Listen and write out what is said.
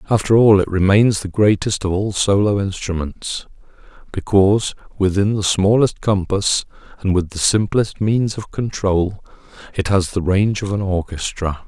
After all, it remains the greatest of all solo instruments, because within the smallest compass and with the simplest means of control, it has the range of an orchestra.